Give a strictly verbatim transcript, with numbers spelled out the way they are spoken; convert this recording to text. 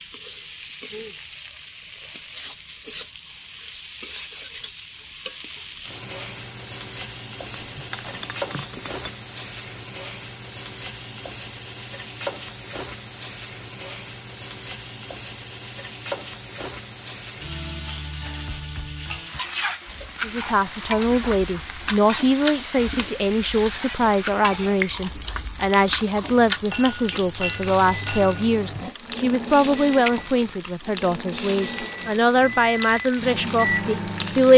The taciturn old lady, not easily excited to any show of surprise or admiration, and as she had lived with Missus Roper for the last twelve years, she was probably well acquainted with her daughter's ways. Another by Madame Breshkovsky, who